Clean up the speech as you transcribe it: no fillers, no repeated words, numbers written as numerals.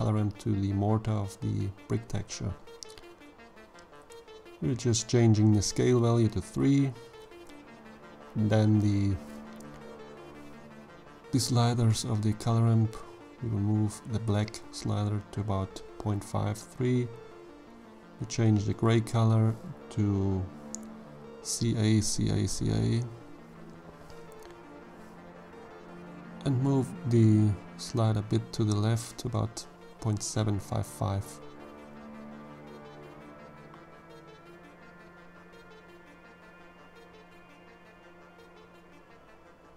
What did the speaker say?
colorant to the mortar of the brick texture. We're just changing the scale value to 3, and then the sliders of the colorant, we will move the black slider to about 0.53. We change the gray color to CA, and move the slide a bit to the left to about 0.755.